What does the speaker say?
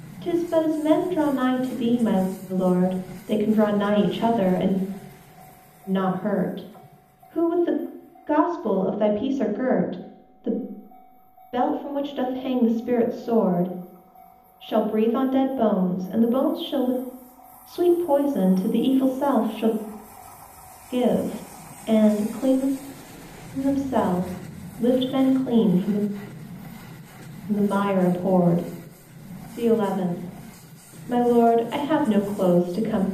'Tis but as men draw nigh to thee, my Lord, they can draw nigh each other and not hurt. Who with the gospel of thy peace are girt, the belt from which doth hang the Spirit's sword, shall breathe on dead bones, and the bones shall with sweet poison to the evil self shall give, and clean themselves, lift men clean from the mire abhorred. The 11th. My Lord, I have no clothes to come